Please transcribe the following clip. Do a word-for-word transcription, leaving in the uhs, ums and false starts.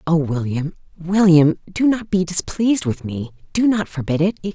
Oh, William, William, do not be displeased with me. Do not forbid it.